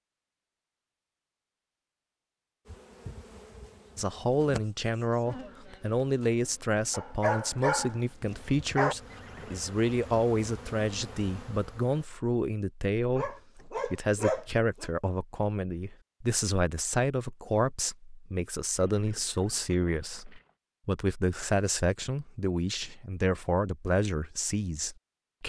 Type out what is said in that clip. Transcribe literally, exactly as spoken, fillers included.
as a whole and in general, and only lay stress upon its most significant features, is really always a tragedy, but gone through in detail, it has the character of a comedy. This is why the sight of a corpse makes us suddenly so serious. But with the satisfaction, the wish, and therefore the pleasure cease.